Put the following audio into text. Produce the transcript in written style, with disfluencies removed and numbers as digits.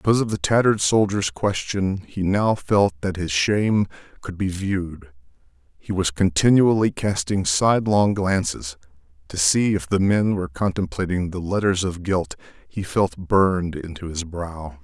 Because of the tattered soldier's question, he now felt that his shame could be viewed. He was continually casting sidelong glances to see if the men were contemplating the letters of guilt he felt burned into his brow.